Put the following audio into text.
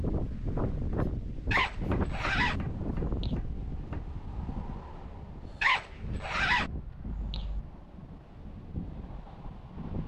(no speech)